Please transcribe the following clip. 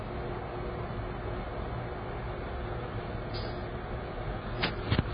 (no speech)